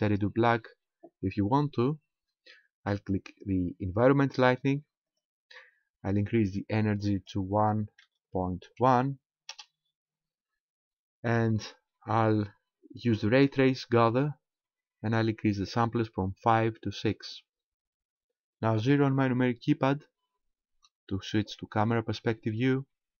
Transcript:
d'aller to black if you want to. I'll click the environment lighting. I'll increase the energy to 1.1 and I'll use the ray trace gather and I'll increase the samples from 5 to 6. Now 0 on my numeric keypad to switch to camera perspective view.